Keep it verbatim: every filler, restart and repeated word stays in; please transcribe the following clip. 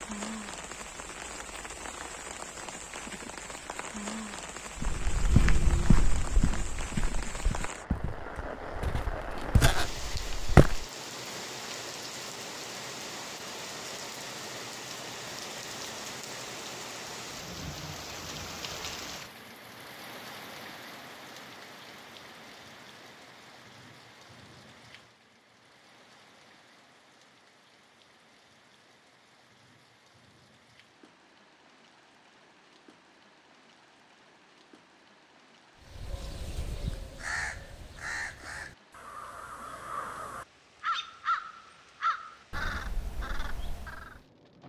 (no speech)